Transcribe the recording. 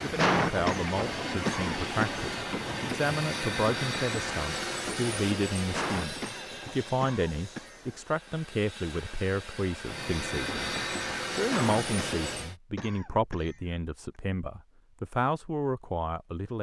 How the molt should seem protracted. Examine it for broken feather stumps still beaded in the skin. If you find any, extract them carefully with a pair of tweezers in season. During the molting season, beginning properly at the end of September, the fowls will require a little